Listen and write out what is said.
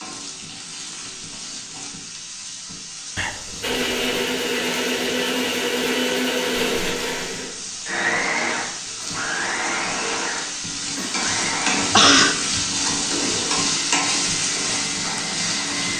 (no speech)